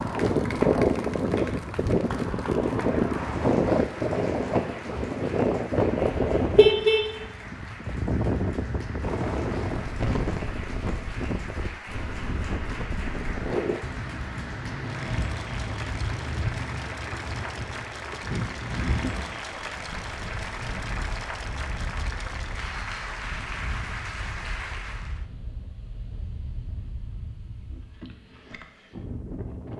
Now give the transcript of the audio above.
(no speech)